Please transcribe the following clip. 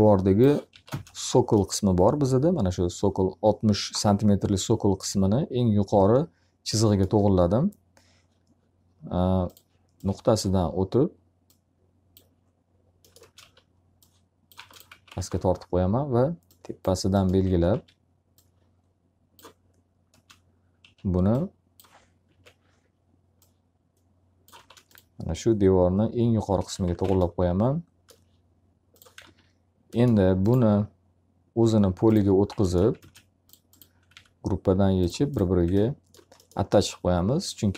Bordagi sokol qismi bor bizda. Mana shu sokol 60 santimetrli sokol qismini eng yuqori chizig'iga to'g'riladim. Nuqtasidan o'tib pastga tortib qo'yaman va tepasidan belgilab buni mana shu devorni eng yuqori qismiga to'g'rilab qo'yaman. Endi buni o'zini poliga o'tkazib, gruppadan yechib bir-biriga attachib qo'yamiz. Chunki